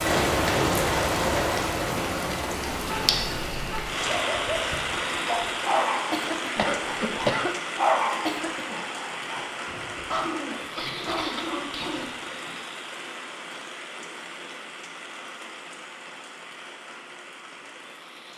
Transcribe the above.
(no speech)